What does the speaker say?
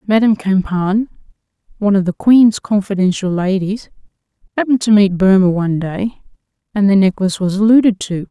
Madame Campan, one of the Queen's confidential ladies, happened to meet Burma one day, and the necklace was alluded to.